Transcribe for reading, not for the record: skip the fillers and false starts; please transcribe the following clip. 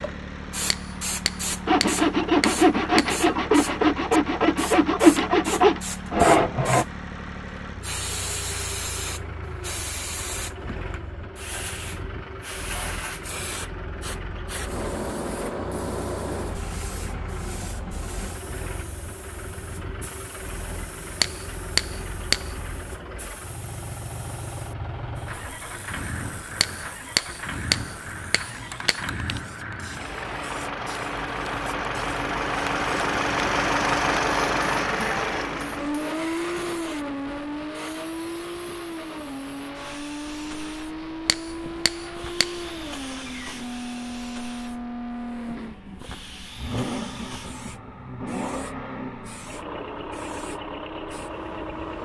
(no speech)